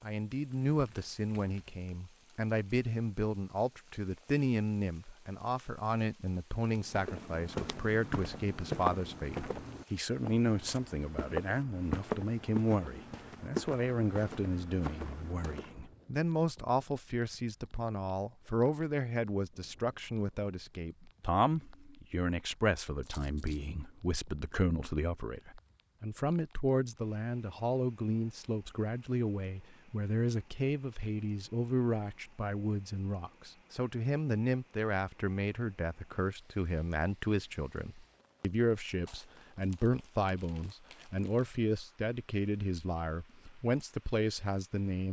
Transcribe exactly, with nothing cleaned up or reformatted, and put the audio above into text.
I indeed knew of the sin when he came, and I bid him build an altar to the Thynian nymph, and offer on it an atoning sacrifice with prayer to escape his father's fate. He certainly knows something about it, and enough to make him worry. That's what Aaron Grafton is doing, worrying. Then most awful fear seized upon all, for over their head was destruction without escape. "Tom, you're an express for the time being," whispered the colonel to the operator. And from it towards the land a hollow gleam slopes gradually away, where there is a cave of Hades overarched by woods and rocks. So to him the nymph thereafter made her death a curse to him and to his children. Saviour of ships, and burnt thigh bones, and Orpheus dedicated his lyre, whence the place has the name